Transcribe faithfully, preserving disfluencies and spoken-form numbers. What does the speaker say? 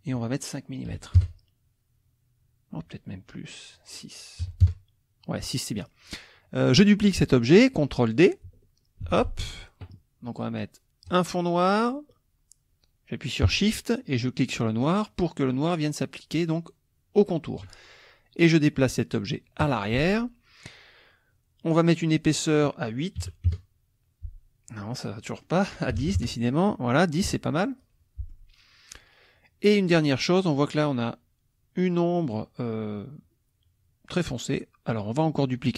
Et on va mettre cinq millimètres. Oh, peut-être même plus, six. Ouais, six c'est bien. Euh, je duplique cet objet, contrôle D. Hop. Donc on va mettre un fond noir. J'appuie sur Shift et je clique sur le noir pour que le noir vienne s'appliquer donc au contour. Et je déplace cet objet à l'arrière. On va mettre une épaisseur à huit. Non, ça va toujours pas. À dix, décidément. Voilà, dix, c'est pas mal. Et une dernière chose, on voit que là, on a une ombre euh, très foncée. Alors, on va encore dupliquer